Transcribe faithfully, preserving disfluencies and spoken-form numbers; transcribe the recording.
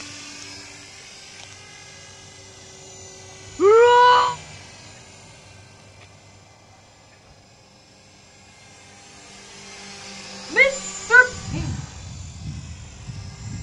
Mister Pink.